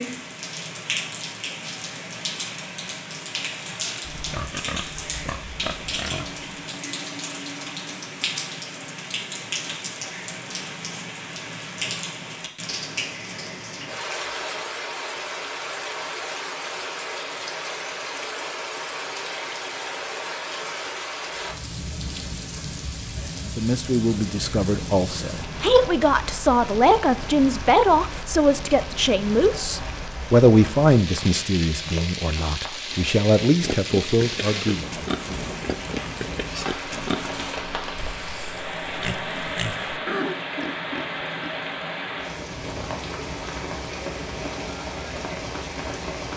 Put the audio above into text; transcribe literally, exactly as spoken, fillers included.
The mystery will be discovered also. Ain't we got to saw the leg of Jim's bed off so as to get the chain loose? Whether we find this mysterious being or not, we shall at least have fulfilled our duty.